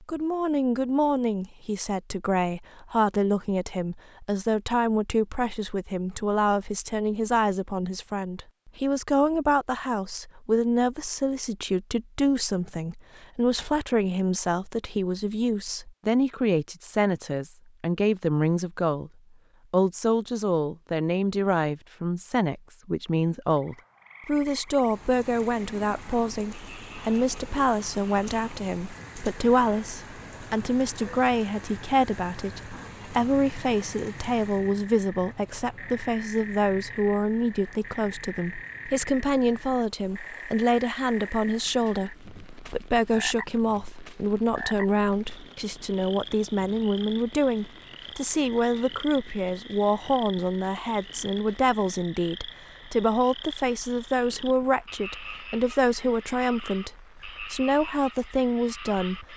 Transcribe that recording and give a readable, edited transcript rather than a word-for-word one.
good morning," he said to Gray, hardly looking at him, as though time were too precious with him to allow of his turning his eyes upon his friend. He was going about the house with a nervous solicitude to do something, and was flattering himself that he was of use. Then he created senators, and gave them rings of gold. Old soldiers all, their name derived from senex, which means old. Through this door Burgo went without pausing, and Mr. Palliser went after him. But to Alice, and to Mr. Gray had he cared about it, every face at the table was visible except the faces of those who were immediately close to them. His companion followed him, and laid a hand upon his shoulder, but Burgo shook him off, and would not turn round, just to know what these men and women were doing, to see whether the croupiers wore horns on their heads and were devils indeed, to behold the faces of those who were wretched and of those who were triumphant, to know how the thing was done,